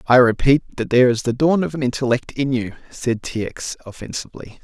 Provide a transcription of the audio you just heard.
I repeat that there is the dawn of an intellect in you, said TX offensively.